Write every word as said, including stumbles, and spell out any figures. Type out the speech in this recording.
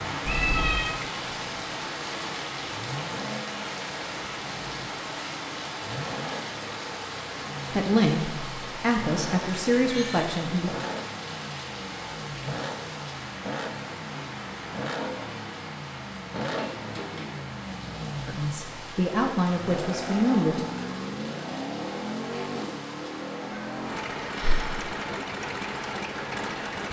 At length, Athos, after serious reflection, and the outline of which was familiar to